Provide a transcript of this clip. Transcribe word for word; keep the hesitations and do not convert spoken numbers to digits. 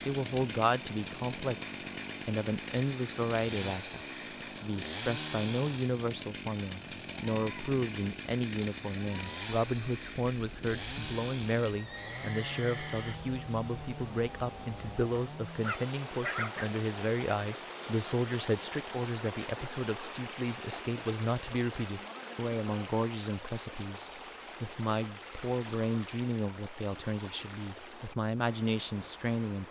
They will hold God to be complex and of an endless variety of aspects, to be expressed by no universal formula, nor approved in any uniform manner. Robin Hood's horn was heard blowing merrily, and the Sheriff saw the huge mob of people break up into billows of contending portions under his very eyes. The soldiers had strict orders that the episode of Stutely's escape was not to be repeated. Away among gorges and precipices, with my poor brain dreaming of what the alternative should be, with my imagination straining and